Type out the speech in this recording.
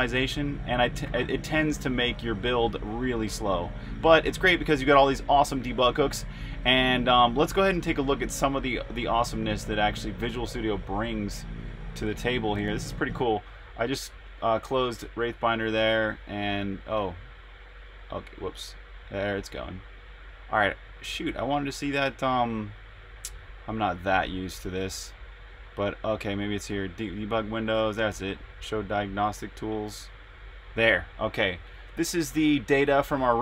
and it tends to make your build really slow. But it's great because you got all these awesome debug hooks, and let's go ahead and take a look at some of the awesomeness that actually Visual Studio brings to the table here. This is pretty cool. I just closed Wraithbinder there, and oh, okay, whoops, there it's going. All right, shoot, I wanted to see that. I'm not that used to this, but okay, maybe it's here. Debug windows, that's it. Show diagnostic tools. There, okay. This is the data from our